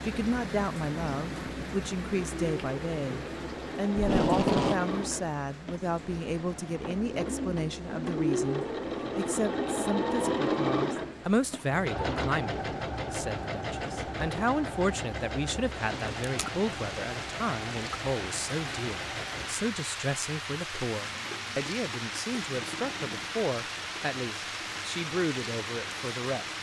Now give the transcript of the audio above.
She could not doubt my love, which increased day by day, and yet I often found her sad without being able to get any explanation of the reason, except some physical cause. A most variable climate, said the Duchess, and how unfortunate that we should have had that very cold weather at a time when coal was so dear, and so distressing for the poor. The idea didn't seem to have struck her before, at least, she brooded over it for the rest